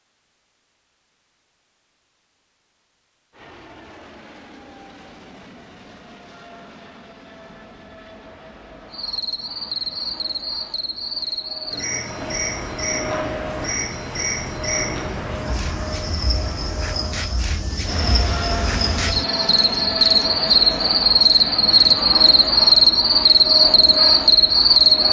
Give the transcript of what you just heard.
(no speech)